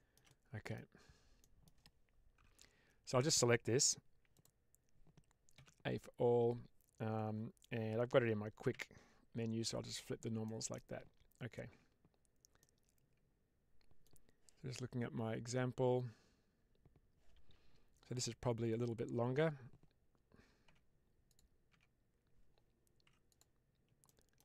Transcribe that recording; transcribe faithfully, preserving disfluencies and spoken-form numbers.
Okay. So I'll just select this, A for all, um, and I've got it in my quick menu, so I'll just flip the normals like that. Okay. So just looking at my example. So this is probably a little bit longer.